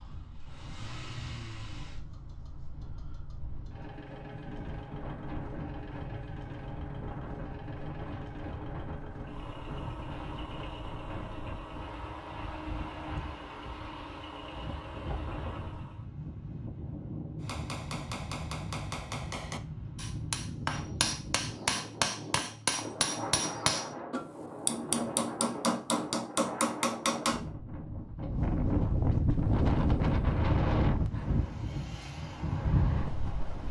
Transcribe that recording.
(no speech)